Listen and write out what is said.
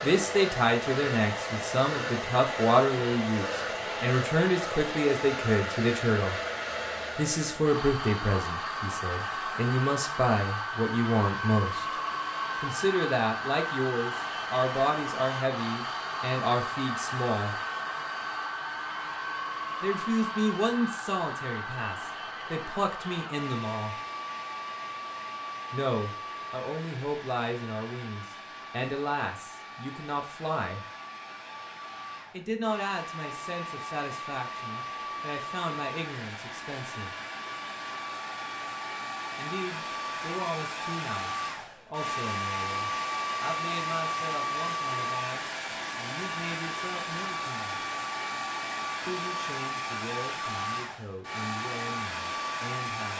This they tied to their necks with some of the tough water lily roots, and returned as quickly as they could to the turtle. "This is for a birthday present," he said, "and you must buy what you want most. Consider that, like yours, our bodies are heavy and our feet small." "They refused me one solitary pass. They plucked me in them all." "No, our only hope lies in our wings, and alas, you cannot fly." It did not add to my sense of satisfaction that I found my ignorance expensive. Indeed, they were almost too nice, also in their way. "I've made myself one kind of man, and you've made yourself another kind." Could you change the rare commuter coat into wearing an and hat